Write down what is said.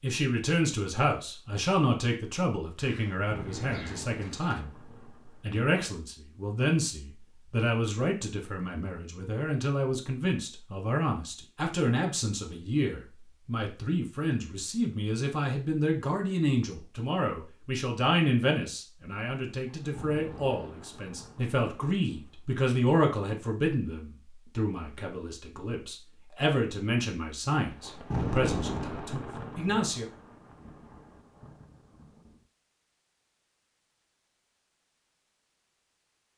If she returns to his house, I shall not take the trouble of taking her out of his hands a second time, and your Excellency will then see that I was right to defer my marriage with her until I was convinced of our honesty. After an absence of a year, my 3 friends received me as if I had been their guardian angel. Tomorrow we shall dine in Venice, and I undertake to defray all expenses. They felt grieved because the oracle had forbidden them, through my cabalistic lips, ever to mention my science in the presence of Tartuffe. Ignacio.